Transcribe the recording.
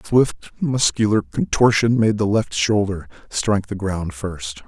Swift, muscular contortion made the left shoulder strike the ground first.